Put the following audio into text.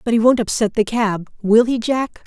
But he won't upset the cab, will he, Jack?